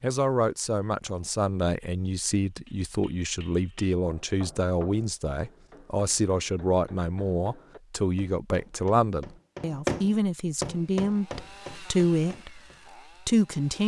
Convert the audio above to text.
As I wrote so much on Sunday and you said you thought you should leave Deal on Tuesday or Wednesday, I said I should write no more till you got back to London. Even if he's condemned to it, to continue